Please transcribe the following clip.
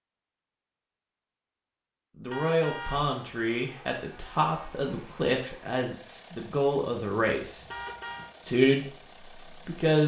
The royal palm tree at the top of the cliff as it's the goal of the race. Dude, because